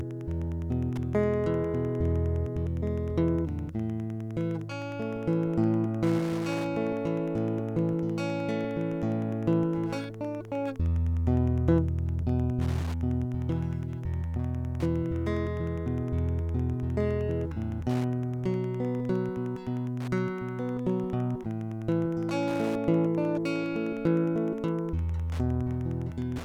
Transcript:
(no speech)